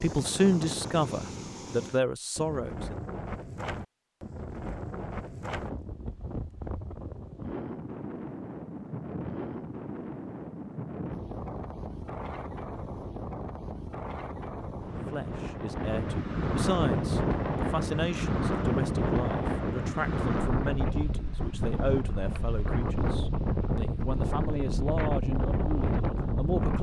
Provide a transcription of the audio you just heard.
People soon discover that there are sorrows in them. Flesh is heir to. Besides, the fascinations of domestic life would attract them from many duties which they owe to their fellow creatures. When the family is large and unruly, a more